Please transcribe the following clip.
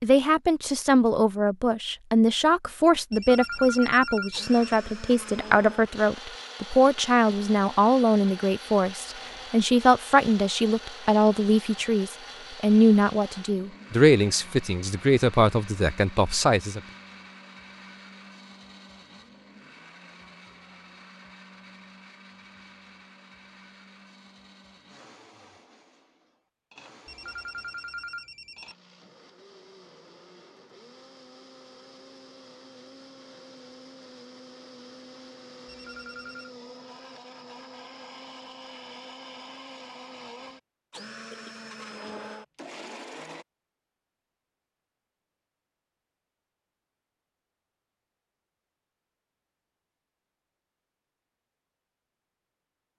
They happened to stumble over a bush, and the shock forced the bit of poisoned apple which Snowdrop had tasted out of her throat. The poor child was now all alone in the great forest, and she felt frightened as she looked at all the leafy trees, and knew not what to do. The railings, fittings, the greater part of the deck, and top sides.